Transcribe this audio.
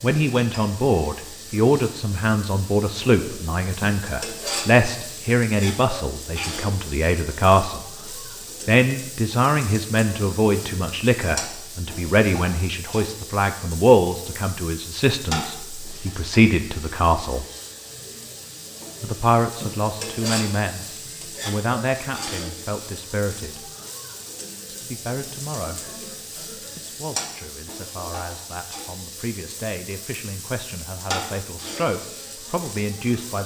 When he went on board, he ordered some hands on board a sloop lying at anchor, lest, hearing any bustle, they should come to the aid of the castle. Then, desiring his men to avoid too much liquor, and to be ready when he should hoist the flag from the walls to come to his assistance, he proceeded to the castle. But the pirates had lost too many men, and without their captain felt dispirited. To be buried tomorrow. This was true insofar as that on the previous day the official in question had had a fatal stroke, probably induced by